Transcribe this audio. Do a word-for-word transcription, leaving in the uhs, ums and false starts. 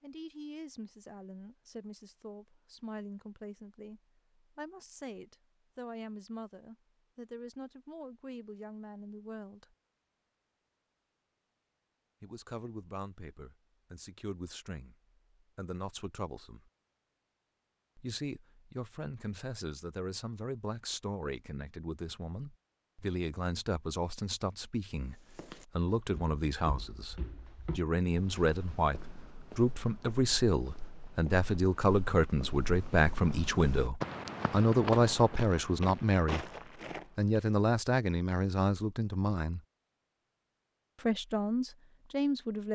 "Indeed he is, Missus Allen," said Missus Thorpe, smiling complacently. "I must say it, though I am his mother, that there is not a more agreeable young man in the world." He was covered with brown paper and secured with string, and the knots were troublesome. "You see, your friend confesses that there is some very black story connected with this woman." Villiers glanced up as Austin stopped speaking and looked at one of these houses. Geraniums, red and white, drooped from every sill, and daffodil-colored curtains were draped back from each window. "I know that what I saw perish was not Mary, and yet in the last agony Mary's eyes looked into mine." Fresh dawns, James would have